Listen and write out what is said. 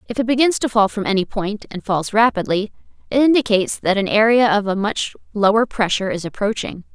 If it begins to fall from any point and falls rapidly, it indicates that an area of a much lower pressure is approaching.